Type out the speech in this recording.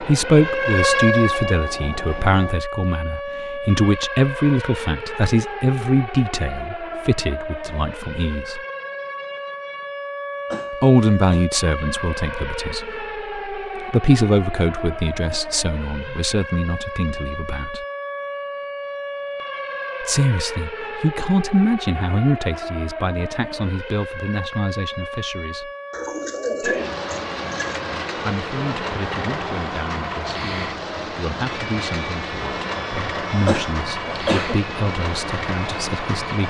He spoke with a studious fidelity to a parenthetical manner, into which every little fact, that is, every detail, fitted with delightful ease. Old and valued servants will take liberties. The piece of overcoat with the address sewn on was certainly not a thing to leave about. Seriously, you can't imagine how irritated he is by the attacks on his bill for the nationalisation of fisheries. I'm afraid that if you're not going down with this here, you'll have to do something for it. Motionless, with big elbows sticking out, said hastily,